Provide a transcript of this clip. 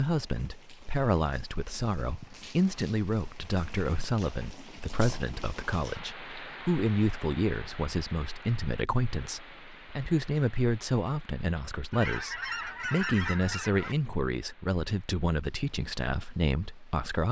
The husband, paralyzed with sorrow, instantly wrote to Dr. O'Sullivan, the president of the college, who in youthful years was his most intimate acquaintance, and whose name appeared so often in Oscar's letters, making the necessary inquiries relative to one of the teaching staff named Oscar